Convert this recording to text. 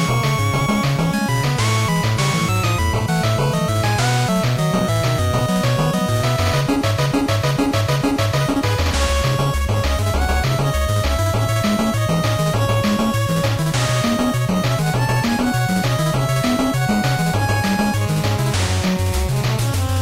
(no speech)